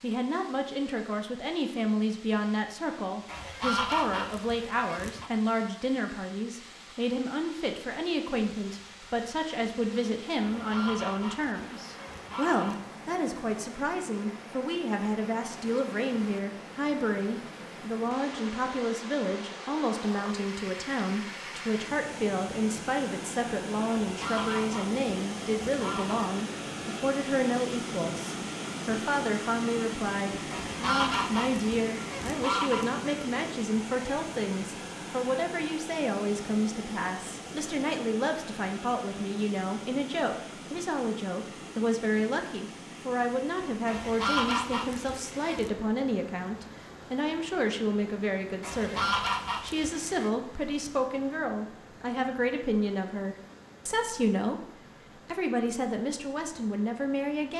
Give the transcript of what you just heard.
He had not much intercourse with any families beyond that circle. His horror of late hours and large dinner parties made him unfit for any acquaintance but such as would visit him on his own terms. Well, that is quite surprising, for we have had a vast deal of rain here. Highbury, the large and populous village, almost amounting to a town, to which Hartfield, in spite of its separate lawn and shrubberies and name, did really belong, afforded her no equals. Her father fondly replied, "Ah, my dear, I wish you would not make matches and foretell things, for whatever you say always comes to pass. Mr. Knightley loves to find fault with me, you know, in a joke. It is all a joke. It was very lucky, for I would not have had poor James think himself slighted upon any account, and I am sure she will make a very good servant. She is a civil, pretty-spoken girl. I have a great opinion of her. Success, you know. Everybody said that Mr. Weston would never marry again.